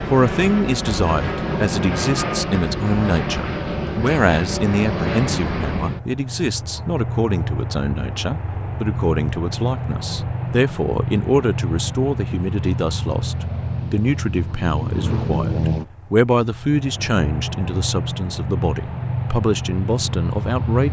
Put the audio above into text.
For a thing is desired as it exists in its own nature, whereas in the apprehensive power it exists not according to its own nature, but according to its likeness. Therefore, in order to restore the humidity thus lost, the nutritive power is required, whereby the food is changed into the substance of the body. Published in Boston of outrageous